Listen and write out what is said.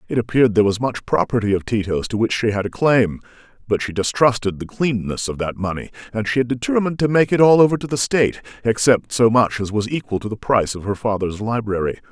It appeared there was much property of Tito's to which she had a claim, but she distrusted the cleanness of that money, and she had determined to make it all over to the state, except so much as was equal to the price of her father's library.